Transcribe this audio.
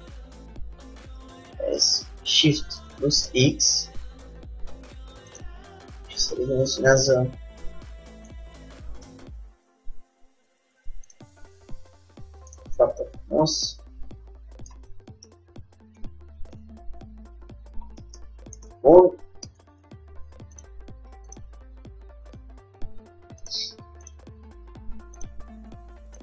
Press Shift plus X și se redimensionează foarte frumos. Bun.